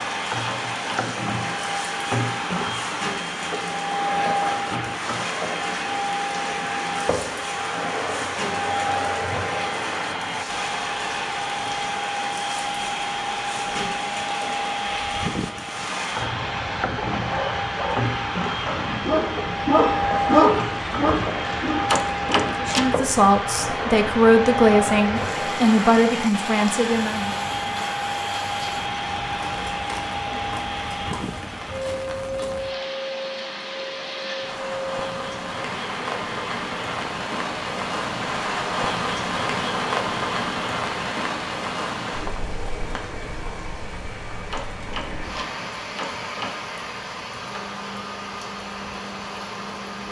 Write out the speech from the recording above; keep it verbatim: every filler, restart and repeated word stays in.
The salts, they corrode the glazing, and the butter becomes rancid in the